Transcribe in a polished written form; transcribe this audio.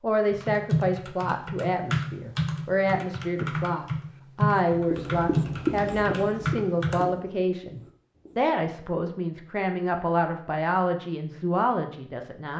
Or they sacrifice plot to atmosphere, or atmosphere to plot. I, Wordsworth, have not one single qualification." That, I suppose, means cramming up a lot of biology and zoology, does it not?